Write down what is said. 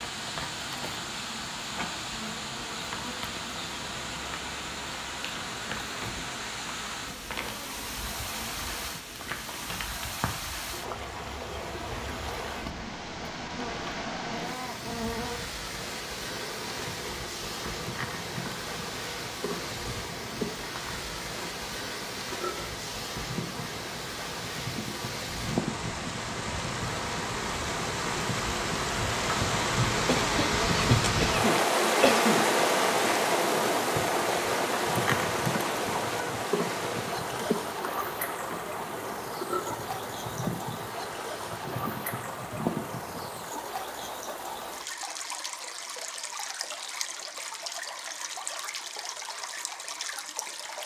(no speech)